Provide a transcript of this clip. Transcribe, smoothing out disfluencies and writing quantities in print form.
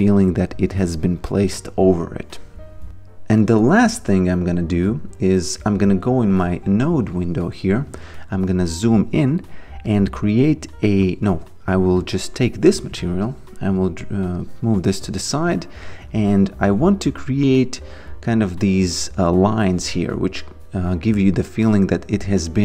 feeling that it has been placed over it. And the last thing I'm gonna do is I'm gonna go in my node window here. I'm gonna zoom in and create I will just take this material and we'll move this to the side, and I want to create kind of these lines here which give you the feeling that it has been